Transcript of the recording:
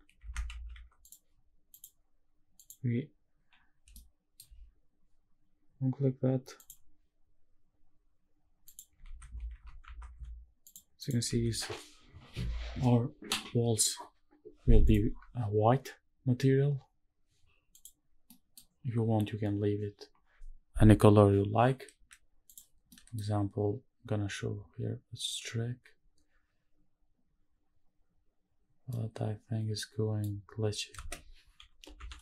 we unclick that. So you can see our walls will be a white material. If you want, you can leave it any color you like. For example, I'm gonna show here a streak, but I think it's going glitchy.